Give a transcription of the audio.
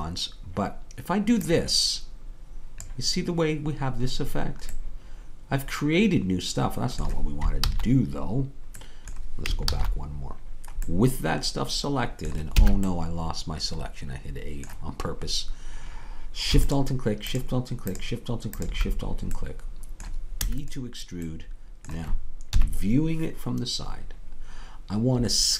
But if I do this, you see the way we have this effect? I've created new stuff. That's not what we want to do though. Let's go back one more. With that stuff selected, and oh no, I lost my selection. I hit A on purpose. Shift Alt and click, Shift Alt and click, Shift Alt and click, Shift Alt and click. E to extrude. Now, viewing it from the side, I want to